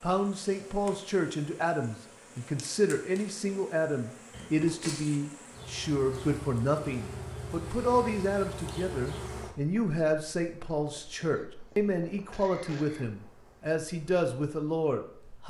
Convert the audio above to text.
Found St. Paul's Church into atoms, and consider any single atom, it is to be sure good for nothing. But put all these atoms together, and you have St. Paul's Church. Amen. Equality with him, as he does with the Lord.